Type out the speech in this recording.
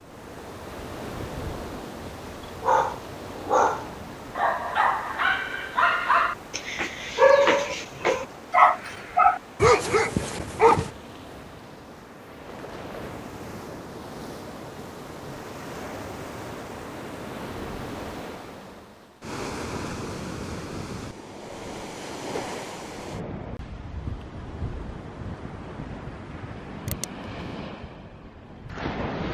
(no speech)